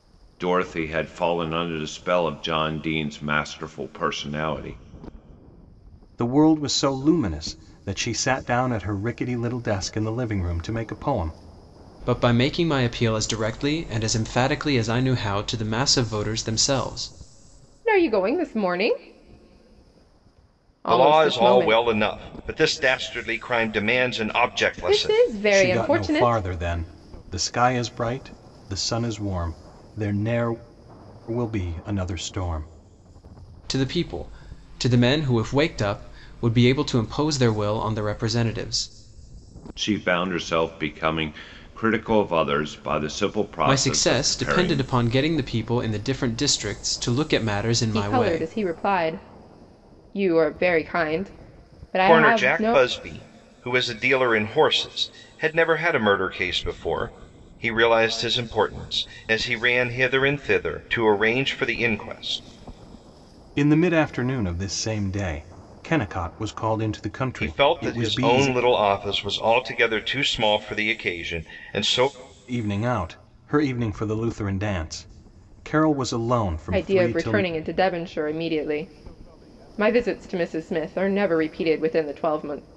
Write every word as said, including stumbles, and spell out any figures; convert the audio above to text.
Dorothy had fallen under the spell of John Dene's masterful personality. The world was so luminous that she sat down at her rickety little desk in the living room to make a poem. But by making my appeal as directly and as emphatically as I knew how to the mass of voters themselves. Are you going this morning? The Almost law is all moment. well enough, but this dastardly crime demands an object lesson. This is very she unfortunate. She got no farther then. The sky is bright, the sun is warm. There ne'er will be another storm. To the people, to the men who, if waked up, would be able to impose their will on their representatives. She found herself becoming critical of others by the simple process. My success depended upon getting the people in the different districts to look at matters in he my way. He colored as he replied, "You are very kind, but I Coroner have Jack no... Busby, who was a dealer in horses, had never had a murder case before. He realized his importance as he ran hither and thither to arrange for the inquest. In the mid-afternoon of this same day, Kennicott was called into the country. He felt that his own little office was altogether too small for the occasion, and so... Evening out, her evening for the Lutheran dance. Carol was alone from three till... Idea of returning into Devonshire immediately. My visits to Missus Smith are never repeated within the twelve months.